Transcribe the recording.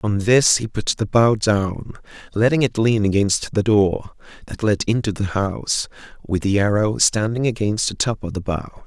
On this he put the bow down, letting it lean against the door that led into the house, with the arrow standing against the top of the bow.